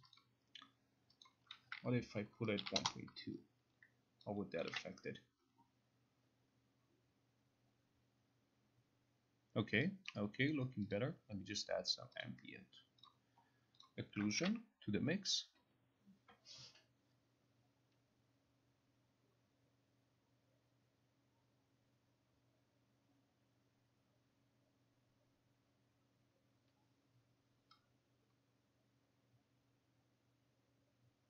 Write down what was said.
What if I put it 1.2? How would that affect it? Okay, looking better. Let me just add some ambient occlusion to the mix.